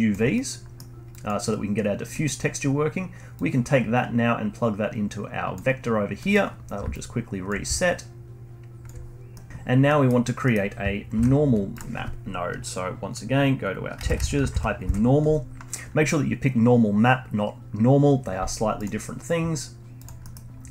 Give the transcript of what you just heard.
UVs so that we can get our diffuse texture working. We can take that now and plug that into our vector over here. That'll just quickly reset. And now we want to create a normal map node. So once again, go to our textures, type in normal. Make sure that you pick normal map, not normal. They are slightly different things.